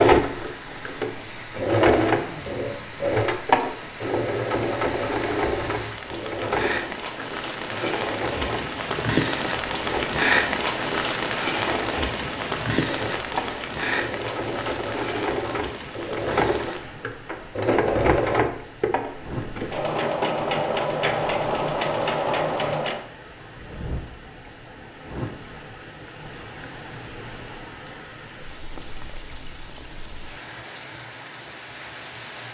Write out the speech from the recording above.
(no speech)